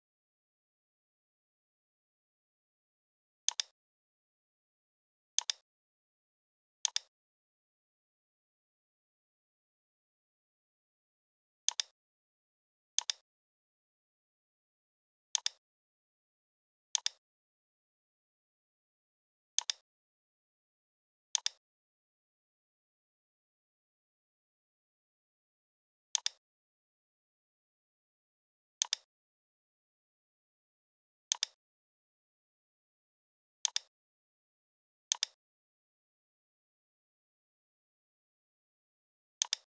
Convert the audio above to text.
(no speech)